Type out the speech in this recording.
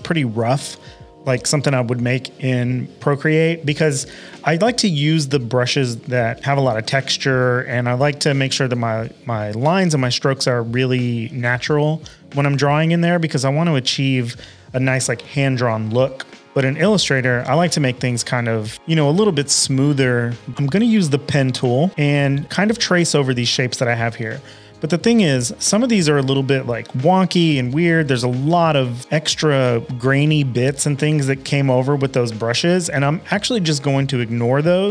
pretty rough, like something I would make in Procreate, because I like to use the brushes that have a lot of texture, and I like to make sure that my lines and my strokes are really natural when I'm drawing in there, because I want to achieve a nice like hand-drawn look. But in Illustrator, I like to make things kind of, you know, a little bit smoother. I'm going to use the pen tool and kind of trace over these shapes that I have here. But the thing is, some of these are a little bit like wonky and weird. There's a lot of extra grainy bits and things that came over with those brushes, and I'm actually just going to ignore those.